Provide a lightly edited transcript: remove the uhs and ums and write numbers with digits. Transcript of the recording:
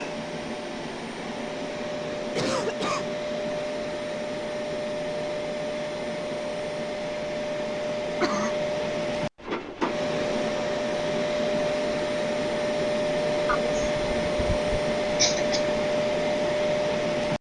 (no speech)